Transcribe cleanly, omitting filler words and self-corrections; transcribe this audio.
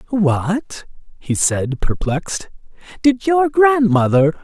"What?" he said, perplexed. "Did your grandmother